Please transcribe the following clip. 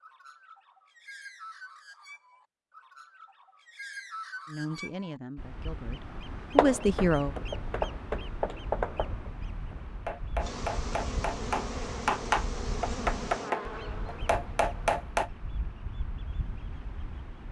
Known to any of them but Gilbert, who was the hero.